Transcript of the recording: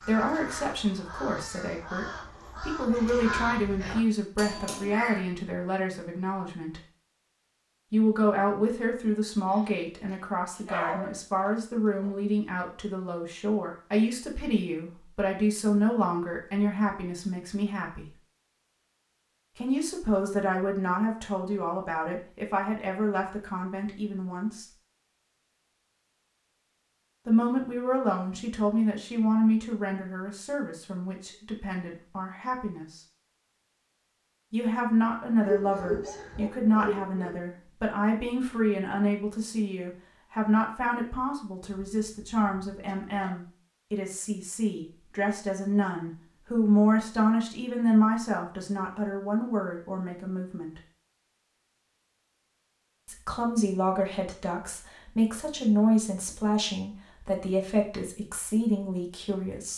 There are exceptions, of course, said Egbert. People who really try to infuse a breath of reality into their letters of acknowledgment. You will go out with her through the small gate and across the garden as far as the room leading out to the low shore. I used to pity you, but I do so no longer, and your happiness makes me happy. Can you suppose that I would not have told you all about it if I had ever left the convent even once? The moment we were alone, she told me that she wanted me to render her a service from which depended our happiness. You have not another lover. You could not have another. But I, being free and unable to see you, have not found it possible to resist the charms of M.M. It is C.C., dressed as a nun, who, more astonished even than myself, does not utter one word or make a movement. Clumsy loggerhead ducks make such a noise and splashing that the effect is exceedingly curious.